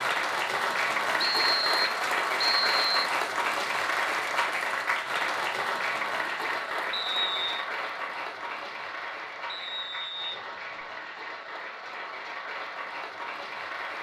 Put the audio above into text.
(no speech)